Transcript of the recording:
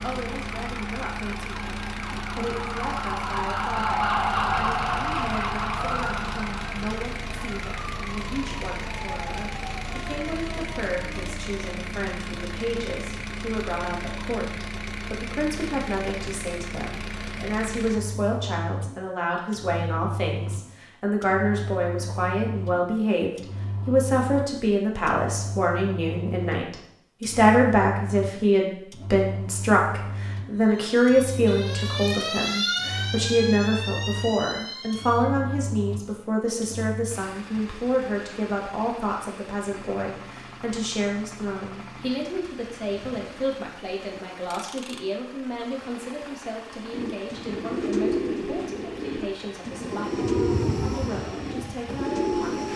Oh, it is ready. You're not fancy. And it was left us by our father. And it came there and sitting on the no one could see it, and we each wanted for her. The king would have preferred his choosing a friend from the pages who were brought up at court, but the prince would have nothing to say to them, and as he was a spoiled child and allowed his way in all things, and the gardener's boy was quiet and well-behaved, he was suffered to be in the palace morning, noon, and night. He staggered back as if he had been struck. Then a curious feeling took hold of him, which he had never felt before, and falling on his knees before the sister of the sun, he implored her to give up all thoughts of the peasant boy and to share his throne. He led me to the table and filled my plate and my glass with the ale of a man who considered himself to be engaged in one of the most important occupations of his life. On the road, just taken out of the pocket